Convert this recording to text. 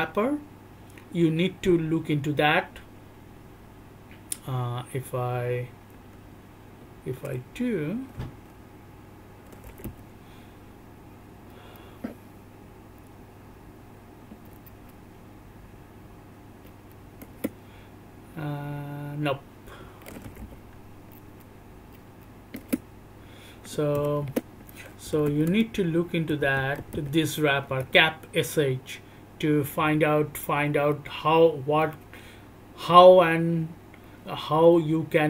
wrapper. You need to look into that. If I do, nope. So you need to look into that, this wrapper cap.sh, to find out how and how you can